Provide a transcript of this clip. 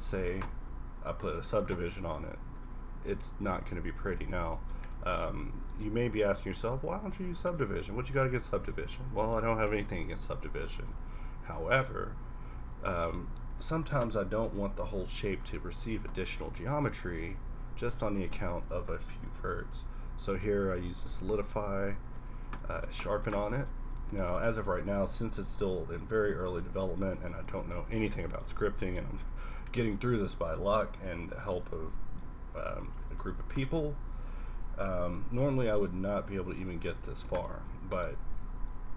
say I put a subdivision on it, it's not going to be pretty. Now, you may be asking yourself, why don't you use subdivision? What you got against subdivision? Well, I don't have anything against subdivision. However, sometimes I don't want the whole shape to receive additional geometry just on the account of a few verts. So here I use the solidify, sharpen on it. Now, as of right now, since it's still in very early development and I don't know anything about scripting, and I'm getting through this by luck and the help of a group of people, normally I would not be able to even get this far, but